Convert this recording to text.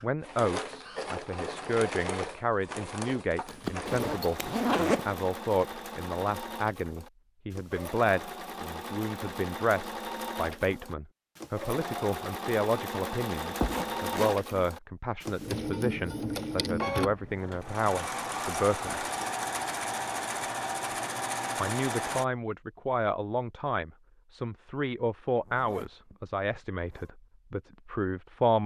When Oates, after his scourging, was carried into Newgate, insensible, as all thought, in the last agony, he had been bled, and his wounds had been dressed, by Bateman. Her political and theological opinions, as well as her compassionate disposition, led her to do everything in her power for Burton. I knew the climb would require a long time, some 3 or 4 hours, as I estimated, but it proved far